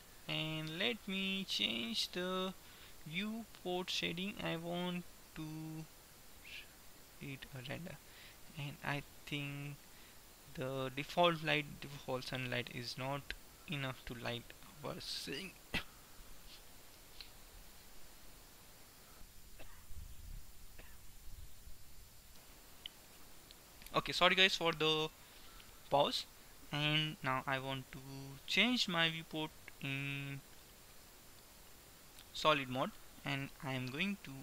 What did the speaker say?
and let me change the viewport shading. I want to it a render, and I think the default sunlight is not enough to light our scene. Okay, sorry guys for the pause. And now I want to change my viewport in solid mode, and I am going to